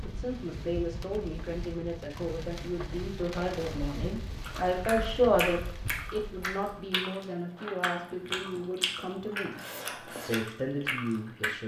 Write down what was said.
Since Matthias told me 20 minutes ago that you would be to her this morning, I felt sure that it would not be more than a few hours before you would come to me. So tell it to you, Yeshua.